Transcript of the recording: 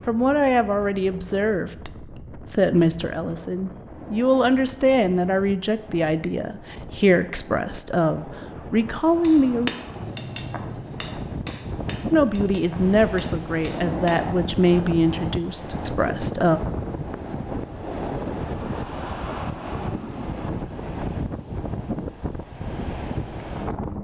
"From what I have already observed," said Mr. Ellison, "you will understand that I reject the idea here expressed of recalling the original beauty is never so great as that which may be introduced, expressed of